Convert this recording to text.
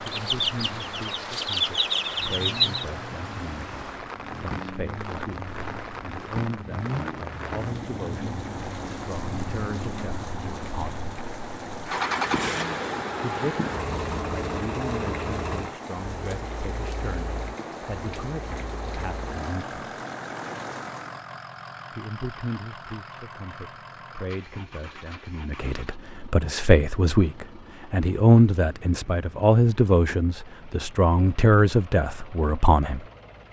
Everything he seeks to accomplish saves himself from humanity, from space or human, and he owns that by all his devotion, strong terrors of death haunt him. His victory, by leading a nation from its strong dread of Popish tyranny, had declared him the African emperor. He importuned his priests for comfort, prayed, confessed, and communicated, but his faith was weak, and he owned that, in spite of all his devotions, the strong terrors of death were upon him.